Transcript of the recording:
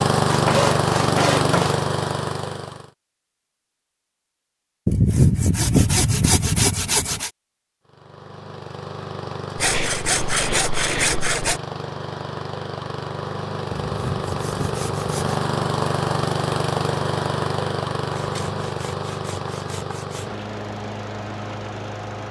(no speech)